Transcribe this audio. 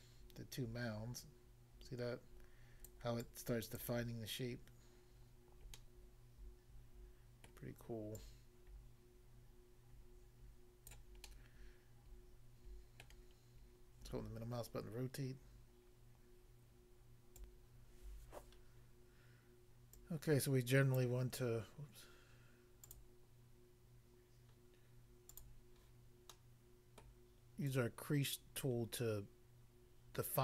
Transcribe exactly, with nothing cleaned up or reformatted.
the two mounds. See that? How it starts defining the shape. Pretty cool. Let's hold the middle mouse button to rotate. Okay, so we generally want to, whoops. Use our crease tool to define